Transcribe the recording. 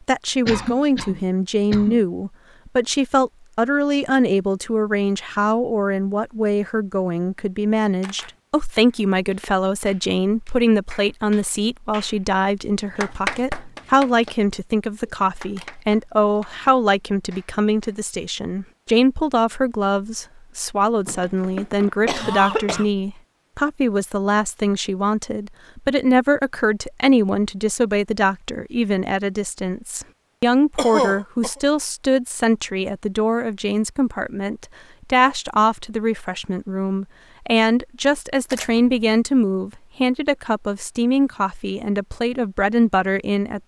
That she was going to him, Jane knew, but she felt utterly unable to arrange how or in what way her going could be managed. "Oh, thank you, my good fellow," said Jane, putting the plate on the seat while she dived into her pocket. How like him to think of the coffee, and oh, how like him to be coming to the station. Jane pulled off her gloves, swallowed suddenly, then gripped the doctor's knee. Coffee was the last thing she wanted, but it never occurred to anyone to disobey the doctor, even at a distance. The young porter, who still stood sentry at the door of Jane's compartment, dashed off to the refreshment room, and, just as the train began to move, handed a cup of steaming coffee and a plate of bread and butter in at